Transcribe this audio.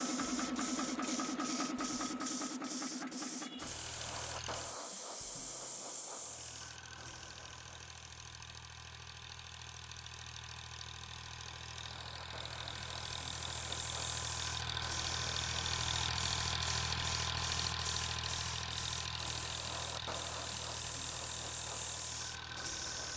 (no speech)